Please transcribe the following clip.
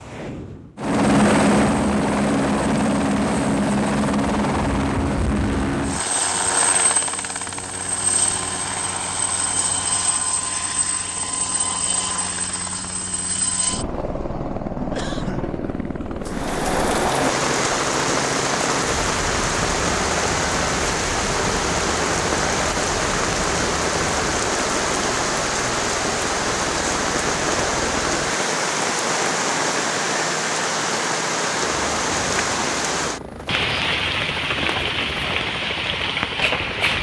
(no speech)